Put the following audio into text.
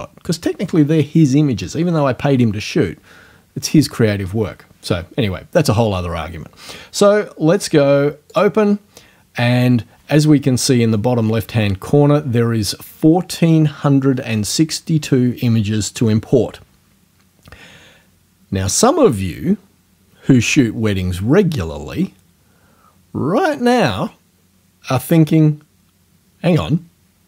shot, because technically they're his images, even though I paid him to shoot. It's his creative work. So anyway, that's a whole other argument. So let's go open, and as we can see in the bottom left-hand corner, there is 1,462 images to import. Now, some of you who shoot weddings regularly right now are thinking, hang on,